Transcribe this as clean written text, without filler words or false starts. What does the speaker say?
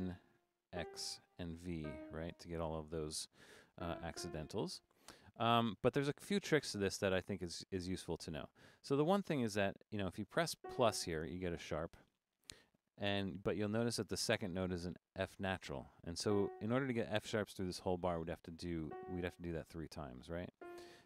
X and V, right, to get all of those accidentals. But there's a few tricks to this that I think is useful to know. So the one thing is that, you know, if you press plus here, you get a sharp. But you'll notice that the second note is an F natural. And so in order to get F sharps through this whole bar, we'd have to do that 3 times, right?